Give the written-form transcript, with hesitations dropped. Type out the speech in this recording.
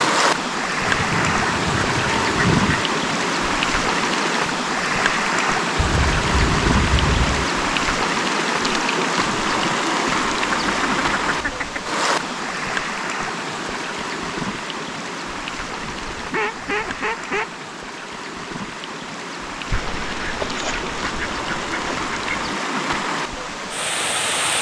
(no speech)